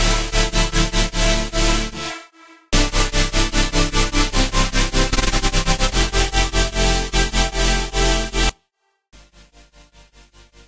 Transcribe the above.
(no speech)